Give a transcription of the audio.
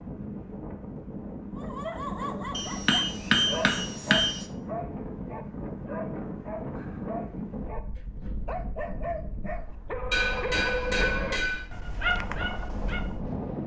(no speech)